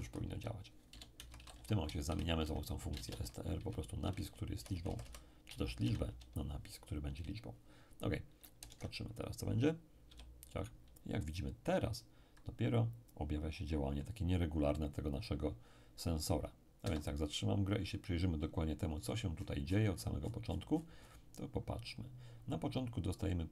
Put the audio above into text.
już powinno działać. W tym momencie zamieniamy za pomocą funkcji str po prostu napis, który jest liczbą, czy też liczbę na napis, który będzie liczbą. Ok, patrzymy teraz, co będzie. Tak. Jak widzimy teraz, dopiero objawia się działanie takie nieregularne tego naszego sensora. A więc jak zatrzymam grę i się przyjrzymy dokładnie temu, co się tutaj dzieje od samego początku, to popatrzmy. Na początku dostajemy